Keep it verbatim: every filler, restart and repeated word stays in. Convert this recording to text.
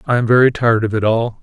I am very tired of it all.